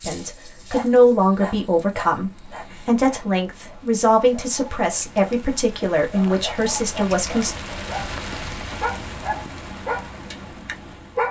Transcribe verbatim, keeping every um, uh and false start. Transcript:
could no longer be overcome, and at length, resolving to suppress every particular in which her sister was concerned,